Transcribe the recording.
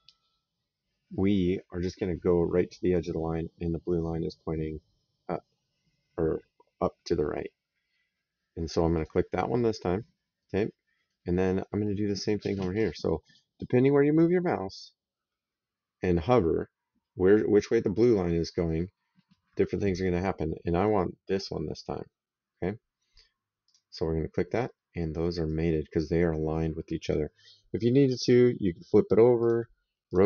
we are just going to go right to the edge of the line, and the blue line is pointing up, or up to the right. And so I'm going to click that one this time, okay? And then I'm going to do the same thing over here. So depending where you move your mouse and hover, which way the blue line is going, different things are going to happen. And I want this one this time, okay? So we're going to click that, and those are mated because they are aligned with each other. If you needed to, you can flip it over,